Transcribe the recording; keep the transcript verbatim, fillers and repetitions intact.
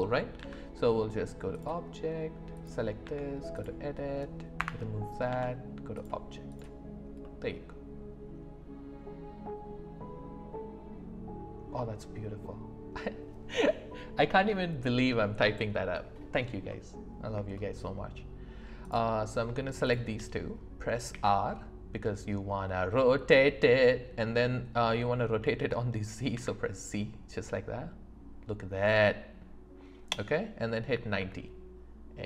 right? So we'll just go to object, select this, go to edit, remove that, go to object. There you go. Oh, that's beautiful. I can't even believe I'm typing that up. Thank you guys. I love you guys so much. Uh, so I'm going to select these two, press R because you want to rotate it, and then uh, you want to rotate it on the Z, so press Z, just like that. Look at that. Okay, and then hit ninety.